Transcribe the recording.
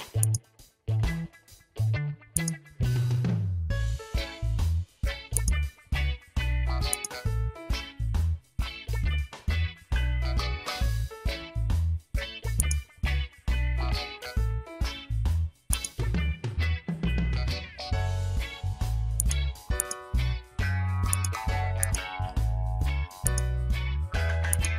(no speech)